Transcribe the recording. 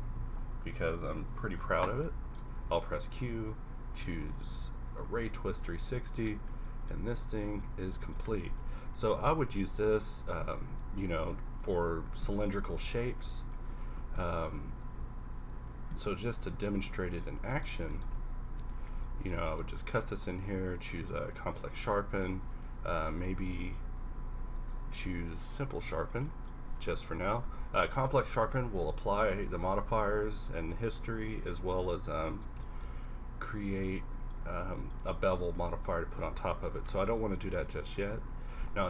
because I'm pretty proud of it. I'll press Q, choose Array Twist 360, and this thing is complete. So I would use this, you know, for cylindrical shapes. So just to demonstrate it in action, you know, I would just cut this in here, choose a complex sharpen, maybe choose simple sharpen just for now. Complex sharpen will apply the modifiers and history, as well as create a bevel modifier to put on top of it. So I don't want to do that just yet. Now